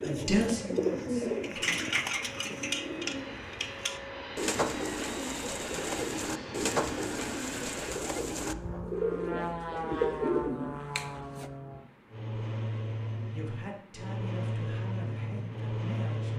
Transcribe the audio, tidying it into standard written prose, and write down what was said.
Drifters. You've had time enough to